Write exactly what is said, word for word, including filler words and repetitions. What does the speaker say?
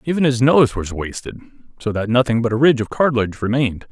Even his nose was wasted, so that nothing but a ridge of cartilage remained.